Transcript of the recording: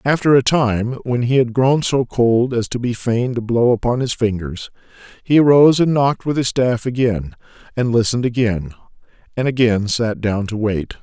After a time, when he had grown so cold as to be fain to blow upon his fingers, he arose and knocked with his staff again, and listened again, and again sat down to wait.